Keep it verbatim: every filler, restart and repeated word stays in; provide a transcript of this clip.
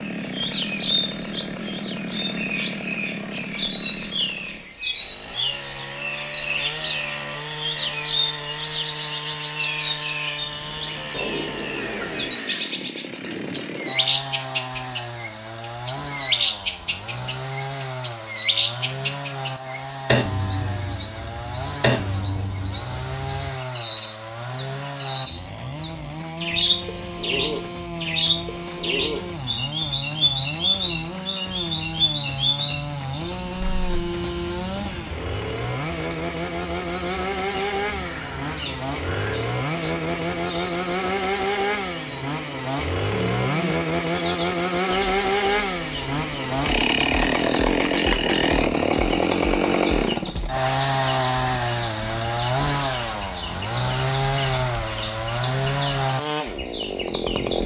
(no speech)